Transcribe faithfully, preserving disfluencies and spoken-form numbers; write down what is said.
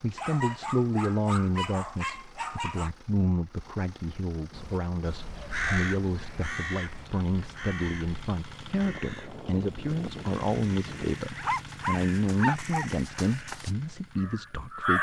We stumbled slowly along in the darkness, with the black gloom of the craggy hills around us, and the yellow speck of light burning steadily in front. Character and his appearance are all in his favor, and I know nothing against him unless it be this dark fate